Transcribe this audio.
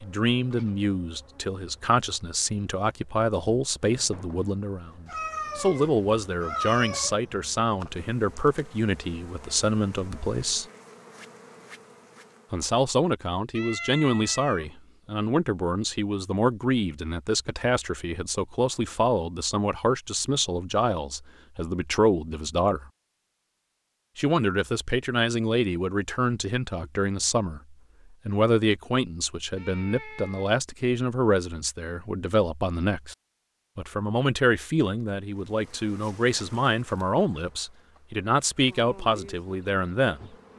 He dreamed and mused till his consciousness seemed to occupy the whole space of the woodland around. So little was there of jarring sight or sound to hinder perfect unity with the sentiment of the place. On South's own account, he was genuinely sorry, and on Winterbourne's he was the more grieved in that this catastrophe had so closely followed the somewhat harsh dismissal of Giles as the betrothed of his daughter. She wondered if this patronizing lady would return to Hintock during the summer, and whether the acquaintance which had been nipped on the last occasion of her residence there would develop on the next. But from a momentary feeling that he would like to know Grace's mind from her own lips, he did not speak out positively there and then,